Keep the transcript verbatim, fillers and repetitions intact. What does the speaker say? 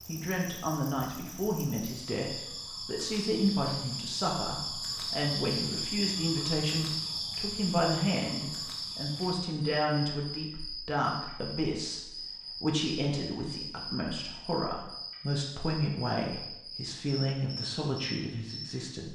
He dreamt on the night before he met his death that Caesar invited him to supper, and when he refused the invitation, took him by the hand and forced him down into a deep, dark abyss, which he entered with the utmost horror. Most poignant way, his feeling of the solitude of his existence